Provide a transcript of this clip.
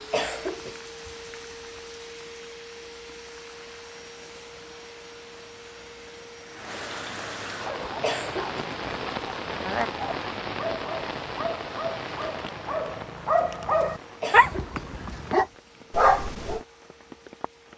(no speech)